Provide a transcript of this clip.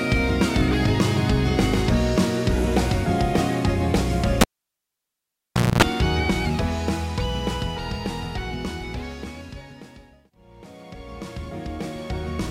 (no speech)